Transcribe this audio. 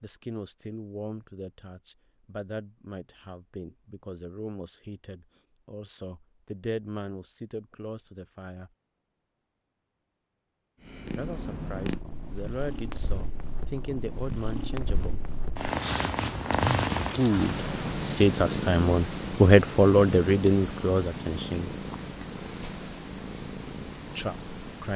The skin was still warm to the touch, but that might have been because the room was heated. Also, the dead man was seated close to the fire. Rather surprised, the lawyer did so, thinking the old man changeable. Said Sir Simon, who had followed the reading with close attention. Trap.